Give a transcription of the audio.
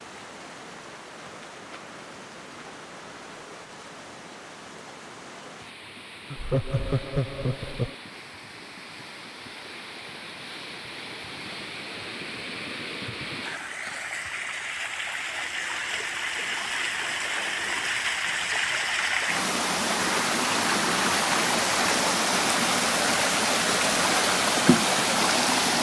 (no speech)